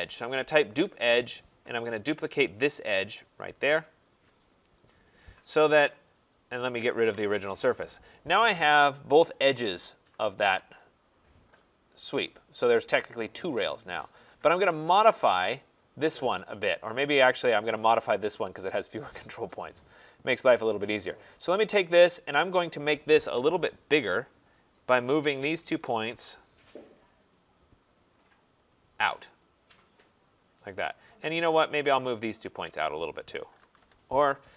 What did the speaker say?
So I'm going to type dupe edge, and I'm going to duplicate this edge right there. So that, and let me get rid of the original surface. Now I have both edges of that sweep. So there's technically 2 rails now. But I'm going to modify this one a bit. Or maybe actually I'm going to modify this one because it has fewer control points. Makes life a little bit easier. So let me take this, and I'm going to make this a little bit bigger by moving these 2 points out. Like that. And you know what? Maybe I'll move these 2 points out a little bit too. Or